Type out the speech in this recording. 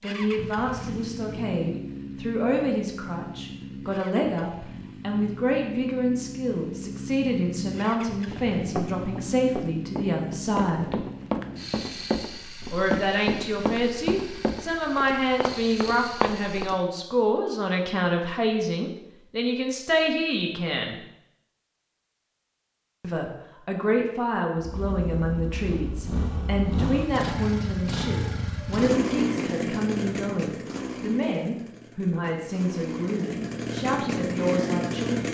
When he advanced to the stockade, threw over his crutch, got a leg up, and with great vigour and skill succeeded in surmounting the fence and dropping safely to the other side. Or if that ain't to your fancy, some of my hands being rough and having old scores on account of hazing, then you can stay here, you can. A great fire was glowing among the trees, and between that point and the ship, one of the gigs kept coming and going. The men, whom I had seen so gloomy, shouted at the oars like children.